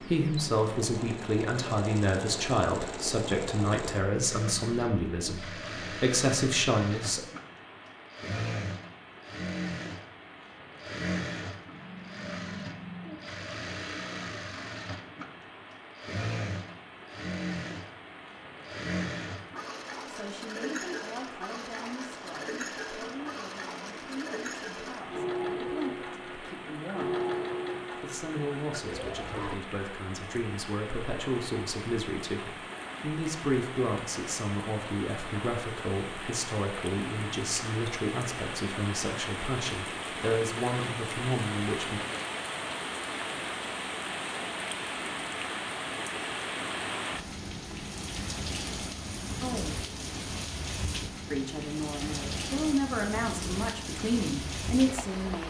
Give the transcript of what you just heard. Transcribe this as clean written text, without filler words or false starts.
He himself was a weakly and highly nervous child, subject to night terrors and somnambulism, excessive shyness, seminal losses which accompanied both kinds of dreams were a perpetual source of misery to him. In these brief glance at some of the ethnographical, historical, religious, and literary aspects of homosexual passion, there is one of the phenomena which for each other more and more. It really never amounts to much between them, and it soon made